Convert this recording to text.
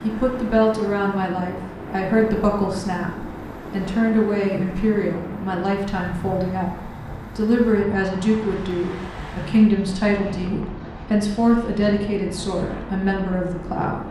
He put the belt around my life. I heard the buckle snap, and turned away imperial, my lifetime folding up. Deliberate as a duke would do, a kingdom's title deed, henceforth a dedicated sword, a member of the cloud.